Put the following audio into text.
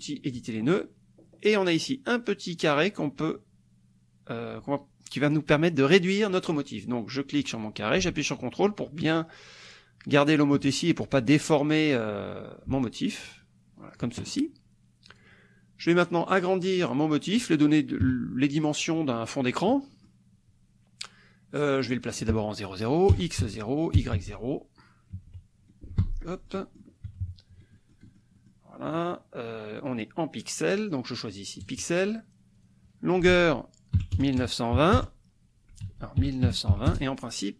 éditer les nœuds. Et on a ici un petit carré qu'on peut, qui va nous permettre de réduire notre motif. Donc je clique sur mon carré, j'appuie sur CTRL pour bien garder l'homothétie et pour pas déformer mon motif. Voilà, comme ceci. Je vais maintenant agrandir mon motif, lui donner les dimensions d'un fond d'écran. Je vais le placer d'abord en 0,0, x0, y0. Hop. Voilà. On est en pixels, donc je choisis ici pixels. Longueur 1920. Alors 1920, et en principe,